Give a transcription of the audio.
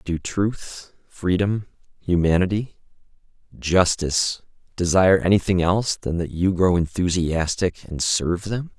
Do truth, freedom, humanity, justice desire anything else than that you grow enthusiastic and serve them?